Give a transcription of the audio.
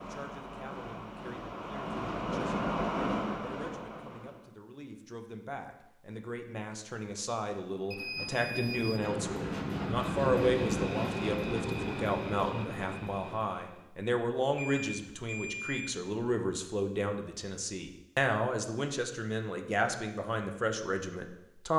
charge of the cavalry carried the regiment coming up to the relief drove them back, and the great mass, turning aside a little, attacked anew and elsewhere. Not far away was the lofty uplift of Lookout Mountain, a half-mile high, and there were long ridges between which creeks or little rivers flowed down to the Tennessee. Now, as the Winchester men lay gasping behind the fresh regiment, Tom